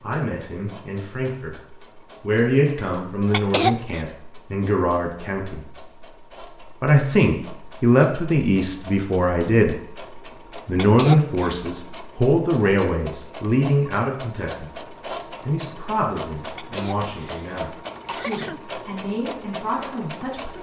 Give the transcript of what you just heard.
I met him in Frankfurt, where he had come from the northern camp in Girard County. But I think he left for the east before I did. The northern forces hold the railways leading out of Kentucky, and he's probably in Washington now. And made and brought home such